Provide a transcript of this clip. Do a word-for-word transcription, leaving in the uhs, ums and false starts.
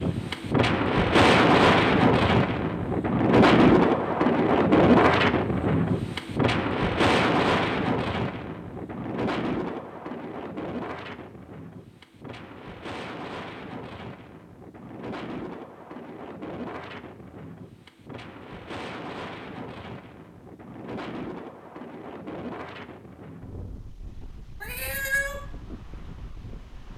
(no speech)